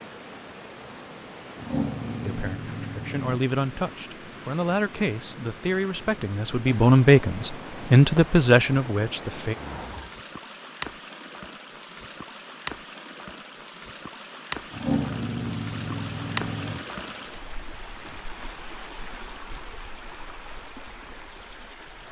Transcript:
The apparent contradiction, or leave it untouched, for in the latter case the theory respecting this would be bonum vacans, into the possession of which the fate